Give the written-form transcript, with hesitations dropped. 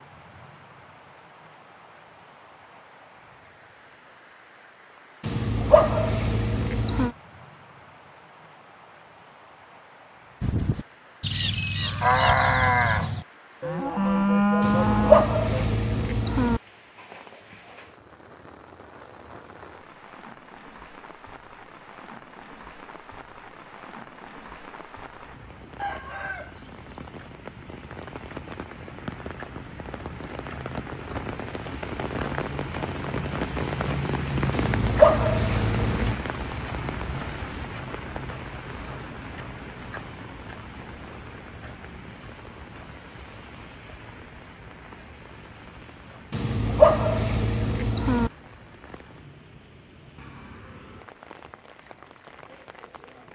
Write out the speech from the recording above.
(no speech)